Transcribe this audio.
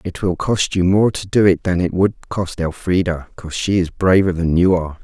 It will cost you more to do it than it would cost Elfrida, because she is braver than you are.